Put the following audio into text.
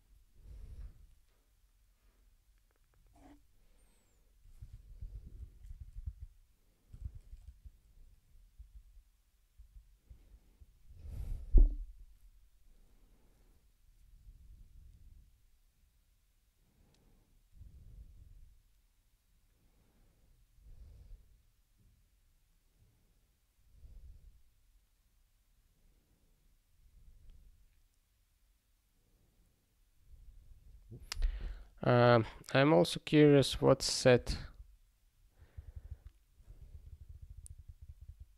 I'm also curious what's set.